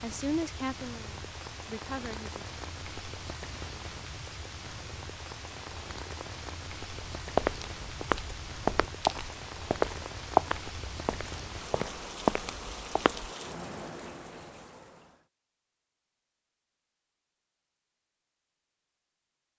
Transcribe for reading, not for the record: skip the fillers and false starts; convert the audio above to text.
As soon as Captain recovered his